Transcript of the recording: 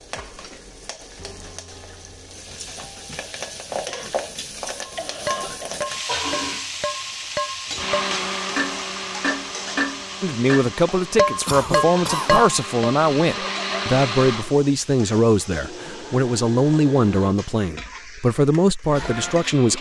Me with a couple of tickets for a performance of Parsifal, and I went. Bradbury, before these things arose there, when it was a lonely wonder on the plain. But for the most part, the destruction was